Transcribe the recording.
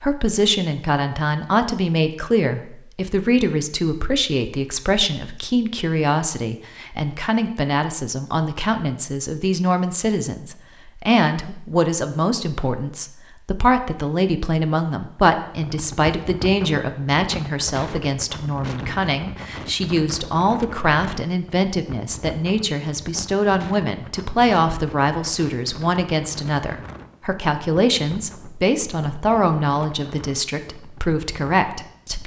Her position in Carantan ought to be made clear, if the reader is to appreciate the expression of keen curiosity and cunning fanaticism on the countenances of these Norman citizens, and, what is of most importance, the part that the lady played among them. But, in despite of the danger of matching herself against Norman cunning, she used all the craft and inventiveness that nature has bestowed on women to play off the rival suitors one against another. Her calculations, based on a thorough knowledge of the district, proved correct.